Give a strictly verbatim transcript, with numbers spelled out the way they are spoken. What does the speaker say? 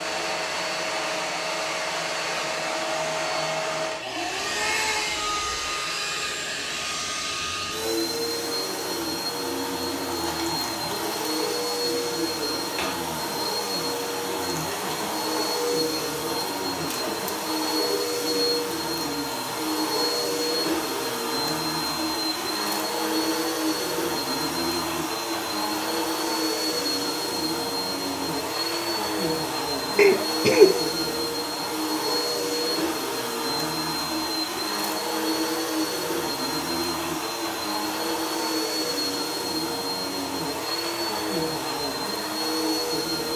(no speech)